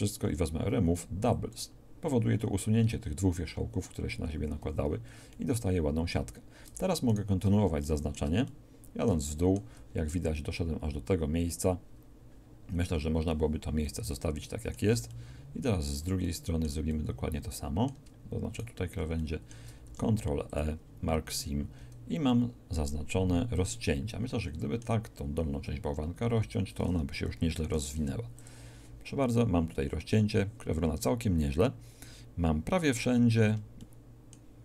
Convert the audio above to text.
wszystko i wezmę remove doubles. Powoduje to usunięcie tych dwóch wierzchołków, które się na siebie nakładały i dostaję ładną siatkę. Teraz mogę kontynuować zaznaczanie. Jadąc w dół, jak widać, doszedłem aż do tego miejsca. Myślę, że można byłoby to miejsce zostawić tak jak jest. I teraz z drugiej strony zrobimy dokładnie to samo. Zaznaczę tutaj krawędzie, Ctrl-E, Mark Seam i mam zaznaczone rozcięcia. Myślę, że gdyby tak tą dolną część bałwanka rozciąć, to ona by się już nieźle rozwinęła. Proszę bardzo, mam tutaj rozcięcie, które wygląda całkiem nieźle. Mam prawie wszędzie